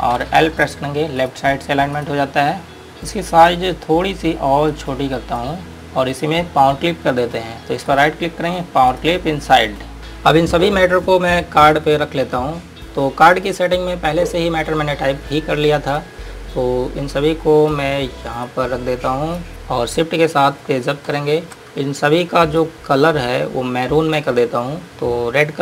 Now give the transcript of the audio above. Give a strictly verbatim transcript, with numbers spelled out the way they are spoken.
और L press करेंगे left side से अलाइनमेंट हो जाता है। इसकी साइज थोड़ी सी और छोटी करता हूँ और इसी में पावर क्लिप कर देते हैं। तो इस पर राइट क्लिक करेंगे, पावर क्लिप इनसाइड। अब इन सभी मैटर को मैं कार्ड पे रख लेता हूँ। तो कार्ड की सेटिंग में पहले से ही मैटर मैंने टाइप ही कर लिया था, तो इन सभी को मैं यहाँ पर रख देता हूँ और शिफ्ट के साथ पेज अप करेंगे। इन सभी का जो कलर है वो मैरून में कर देता हूँ। तो रेड